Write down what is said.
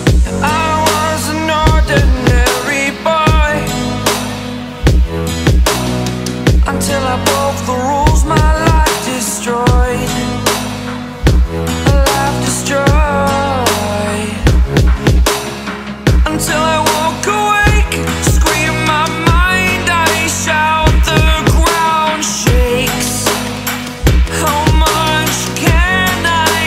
I was an ordinary boy until I broke the rules my life destroyed. Life destroyed. Until I woke awake, scream my mind, I shout, the ground shakes. How much can I